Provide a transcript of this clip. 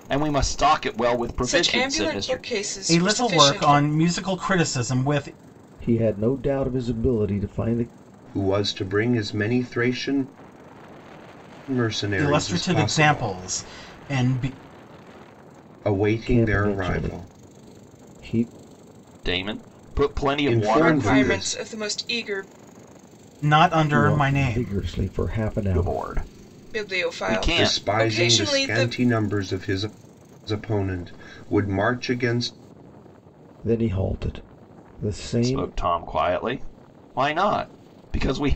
and we must stock it well with provisions, said Mr. Bookcases. A little work on musical criticism with... He had no doubt of his ability to find the... Who was to bring as many Thracian mercenaries illustrative as examples, and awaiting their arrival. Damon, put plenty of water in requirements of the most eager... Not under my name. Vigorously for half an hour. Board. Bibliophile. Despising the scanty numbers of his opponent, would march against... Then he halted. The same... Spoke Tom quietly. Why not? Because we